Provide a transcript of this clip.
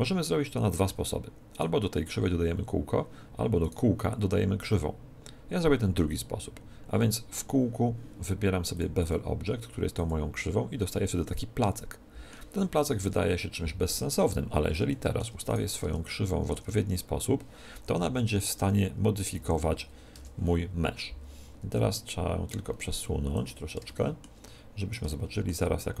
Możemy zrobić to na dwa sposoby. Albo do tej krzywej dodajemy kółko, albo do kółka dodajemy krzywą. Ja zrobię ten drugi sposób. A więc w kółku wybieram sobie bevel object, który jest tą moją krzywą i dostaję wtedy taki placek. Ten placek wydaje się czymś bezsensownym, ale jeżeli teraz ustawię swoją krzywą w odpowiedni sposób, to ona będzie w stanie modyfikować mój mesh. I teraz trzeba ją tylko przesunąć troszeczkę, żebyśmy zobaczyli zaraz, jak